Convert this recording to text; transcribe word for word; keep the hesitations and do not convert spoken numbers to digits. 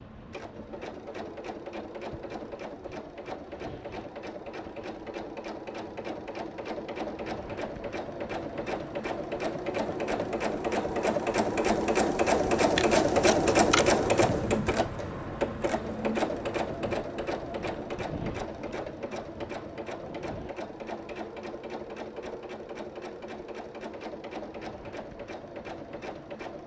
(no speech)